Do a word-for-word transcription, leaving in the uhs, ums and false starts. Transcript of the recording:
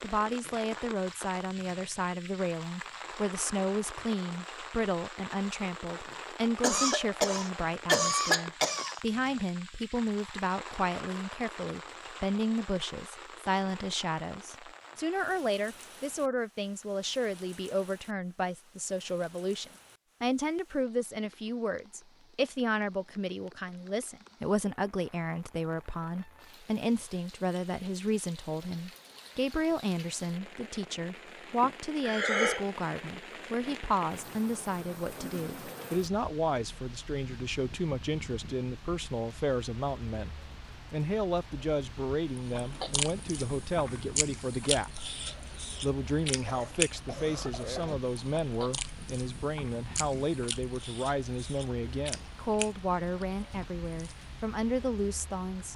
The bodies lay at the roadside on the other side of the railing, where the snow was clean, brittle, and untrampled, and glistened cheerfully in the bright atmosphere. Behind him, people moved about quietly and carefully, bending the bushes, silent as shadows. Sooner or later, this order of things will assuredly be overturned by the social revolution. I intend to prove this in a few words, if the Honorable Committee will kindly listen. It was an ugly errand they were upon, an instinct rather that his reason told him. Gabriel Anderson, the teacher, walked to the edge of the school garden, where he paused, undecided what to do. It is not wise for the stranger to show too much interest in the personal affairs of mountain men, and Hale left the judge berating them and went to the hotel to get ready for the gap, little dreaming how fixed the faces of some of those men were in his brain and how later they were to rise in his memory again. Cold water ran everywhere from under the loose thawing